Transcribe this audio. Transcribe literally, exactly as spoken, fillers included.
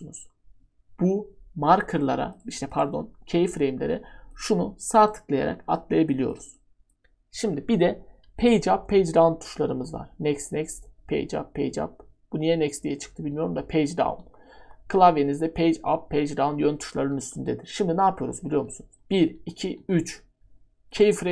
yapıyorsunuz. Bu markerlara, işte pardon keyframe'lere şunu sağ tıklayarak atlayabiliyoruz. Şimdi bir de page up, page down tuşlarımız var. Next, next, page up, page up. Bu niye next diye çıktı bilmiyorum da page down. Klavyenizde page up, page down yön tuşlarının üstündedir. Şimdi ne yapıyoruz biliyor musunuz? bir, iki, üç. Keyframe